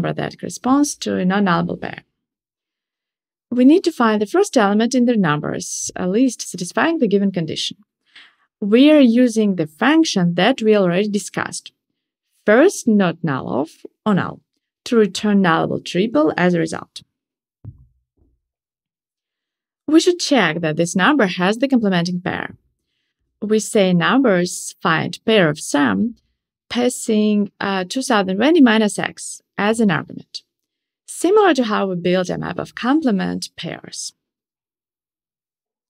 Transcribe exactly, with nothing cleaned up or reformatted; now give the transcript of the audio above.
that corresponds to a non-nullable pair. We need to find the first element in their numbers, at least satisfying the given condition. We are using the function that we already discussed. First, not null of or null, to return nullable triple as a result. We should check that this number has the complementing pair. We say numbers find pair of sum passing uh, two thousand twenty minus x as an argument, similar to how we build a map of complement pairs.